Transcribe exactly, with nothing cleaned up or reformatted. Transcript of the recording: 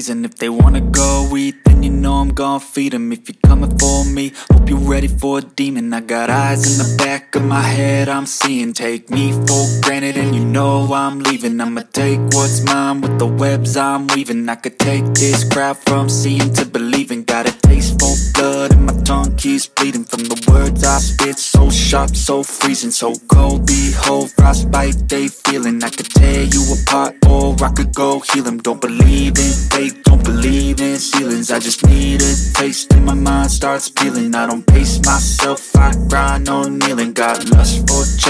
And if they wanna go eat, then you know I'm gon' feed them. If you're coming for me, hope you're ready for a demon. I got eyes in the back of my head, I'm seeing. Take me for granted and you know I'm leaving. I'ma take what's mine with the webs I'm weaving. I could take this crowd from seeing to believing. Got a taste for blood and my tongue keeps bleeding from the words I spit. So sharp, so freezing, so cold. Behold, frostbite they feeling. I could tear you apart or I could go heal them. Don't believe in fate, don't believe in ceilings. I just need a taste and my mind starts peeling. I don't pace myself, I grind on kneeling. Got lust for change.